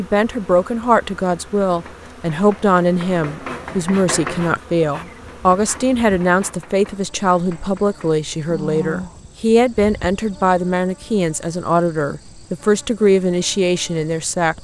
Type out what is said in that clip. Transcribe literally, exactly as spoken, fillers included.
She bent her broken heart to God's will and hoped on in Him, whose mercy cannot fail. Augustine had announced the faith of his childhood publicly, she heard later. He had been entered by the Manichaeans as an auditor, the first degree of initiation in their sect.